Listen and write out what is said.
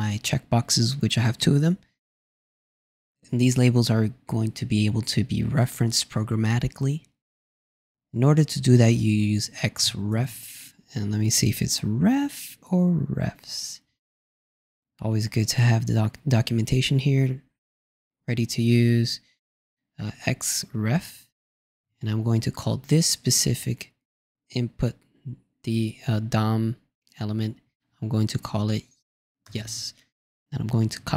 my checkboxes, which I have 2 of them. And these labels are going to be able to be referenced programmatically. In order to do that, you use xref. And let me see if it's ref or refs. Always good to have the documentation here ready to use. Xref. And I'm going to call this specific input, the DOM element, I'm going to call it yes. And I'm going to